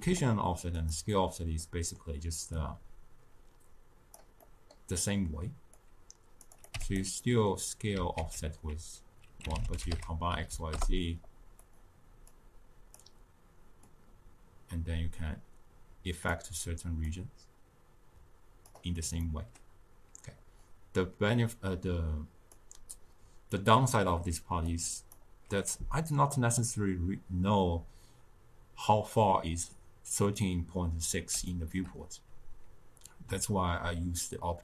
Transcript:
location offset and scale offset is basically just the same way. So you still scale offset with 1, but you combine X, Y, Z, and then you can affect certain regions in the same way. Okay. The benefit, the downside of this part is that I do not necessarily know how far is 13.6 in the viewport. That's why I use the